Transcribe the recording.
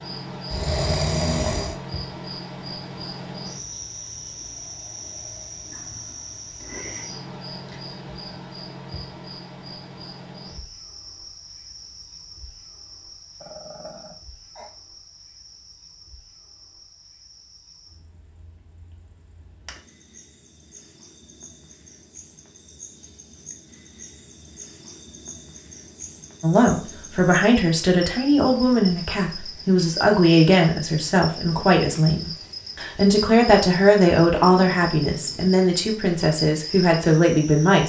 alone, for behind her stood a tiny old woman in a cap, who was as ugly again as herself and quite as lame, and declared that to her they owed all their happiness. And then the two princesses, who had so lately been mice,